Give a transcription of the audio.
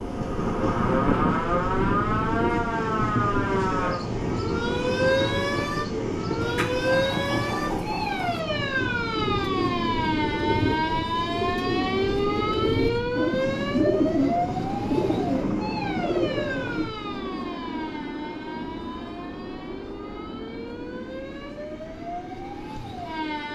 (no speech)